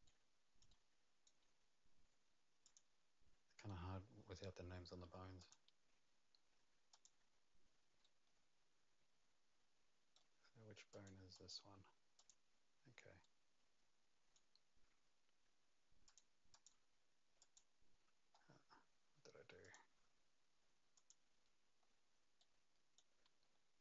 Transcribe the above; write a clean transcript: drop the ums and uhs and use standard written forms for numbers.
It's kind of hard without the names on the bones. So which bone is this one? Okay. What did I do?